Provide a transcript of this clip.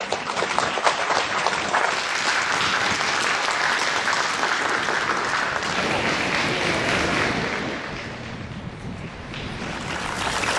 (no speech)